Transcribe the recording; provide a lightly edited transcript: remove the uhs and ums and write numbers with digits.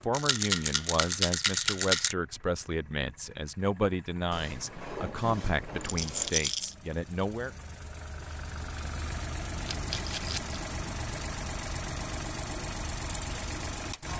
former Union was, as Mr. Webster expressly admits, as nobody denies, a compact between states, yet it nowhere